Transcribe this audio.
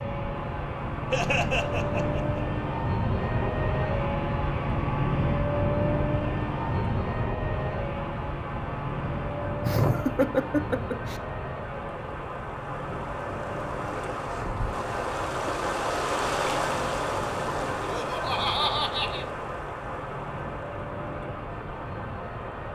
(no speech)